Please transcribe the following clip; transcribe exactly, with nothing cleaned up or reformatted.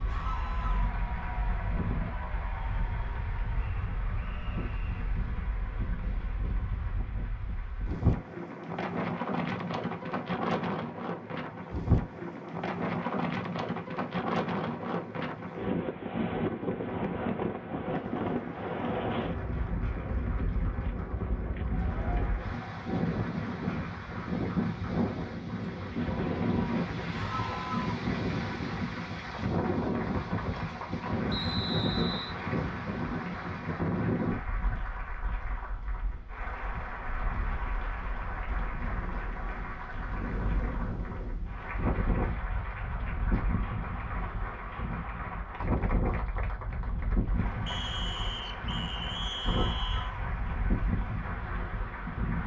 (no speech)